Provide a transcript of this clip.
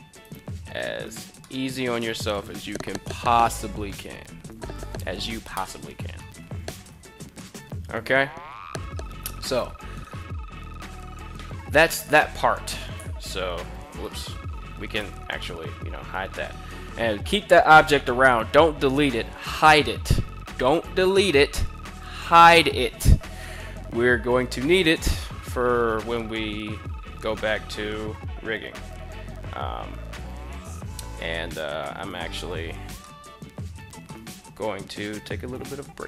as easy on yourself as you possibly can. Okay? So, that's that part. So, whoops. We can actually, hide that. And keep that object around. Don't delete it. Hide it. Don't delete it. Hide it. We're going to need it for when we go back to rigging. I'm actually going to take a little bit of a break.